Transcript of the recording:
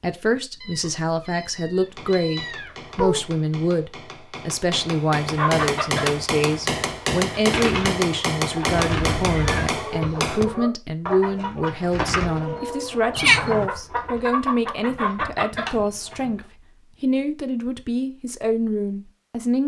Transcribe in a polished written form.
At first, Mrs. Halifax had looked grave. Most women would, especially wives and mothers in those days, when every innovation was regarded with horror and improvement and ruin were held synonymous. If these wretched dwarfs were going to make anything to add to Thor's strength, he knew that it would be his own ruin. As an